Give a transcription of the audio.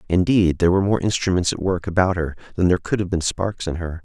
Indeed, there were more instruments at work about her than there could have been sparks in her.